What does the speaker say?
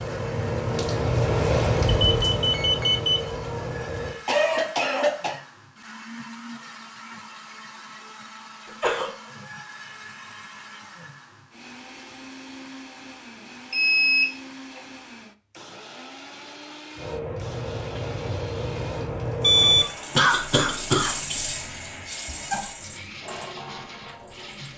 (no speech)